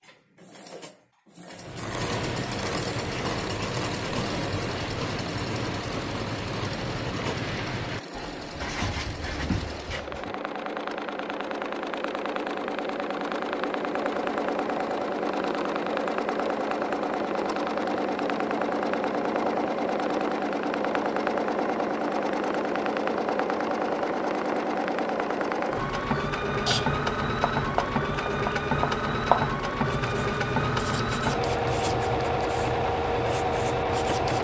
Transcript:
(no speech)